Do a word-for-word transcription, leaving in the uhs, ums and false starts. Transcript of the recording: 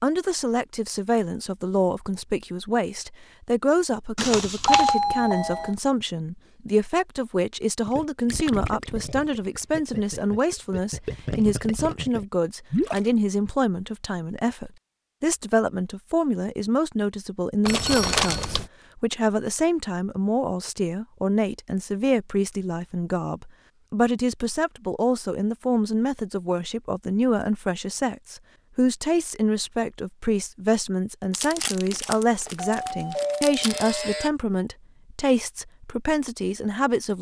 Under the selective surveillance of the law of conspicuous waste, there grows up a code of accredited canons of consumption, the effect of which is to hold the consumer up to a standard of expensiveness and wastefulness in his consumption of goods and in his employment of time and effort. This development of formula is most noticeable in the mature accounts, which have at the same time a more austere, ornate, and severe priestly life and garb, but it is perceptible also in the forms and methods of worship of the newer and fresher sects, whose tastes in respect of priests, vestments, and sanctuaries are less exacting. As to the temperament, tastes, propensities, and habits of